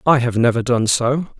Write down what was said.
I have never done so.